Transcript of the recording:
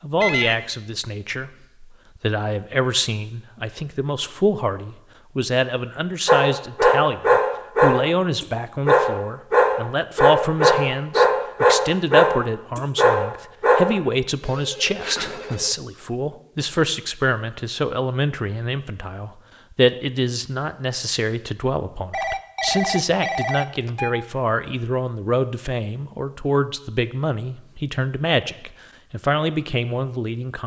Of all the acts of this nature that I have ever seen, I think the most foolhardy was that of an undersized Italian who lay on his back on the floor and let fall from his hands, extended upward at arm's length, heavy weights upon his chest. The silly fool! This first experiment is so elementary and infantile that it is not necessary to dwell upon it, since his act did not get him very far either on the road to fame or towards the big money. He turned to magic, and finally became one of the leading